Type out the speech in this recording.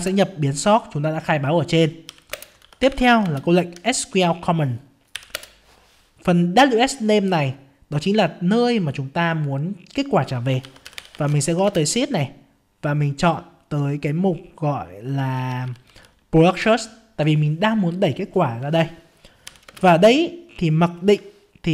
sẽ nhập biến sort chúng ta đã khai báo ở trên. Tiếp theo là câu lệnh SQL Common. Phần WS name này đó chính là nơi mà chúng ta muốn kết quả trả về. Và mình sẽ gõ tới sheet này và mình chọn tới cái mục gọi là Productions, tại vì mình đang muốn đẩy kết quả ra đây. Và đấy thì mặc định